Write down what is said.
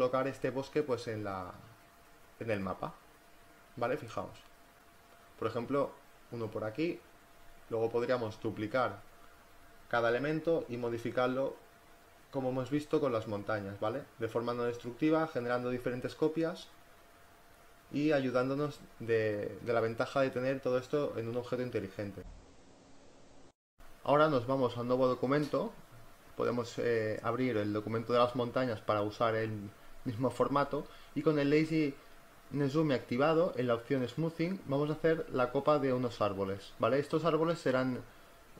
colocar este bosque pues en el mapa, ¿vale? Fijaos, por ejemplo, uno por aquí. Luego podríamos duplicar cada elemento y modificarlo como hemos visto con las montañas, ¿vale? De forma no destructiva, generando diferentes copias y ayudándonos de la ventaja de tener todo esto en un objeto inteligente. Ahora nos vamos a un nuevo documento. Podemos abrir el documento de las montañas para usar el mismo formato, y con el Lazy Zoom activado en la opción Smoothing vamos a hacer la copa de unos árboles, ¿vale? Estos árboles serán